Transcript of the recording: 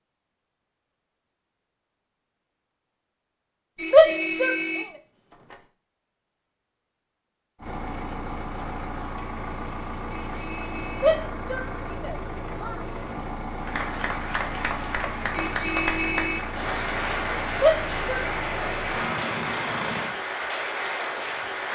(no speech)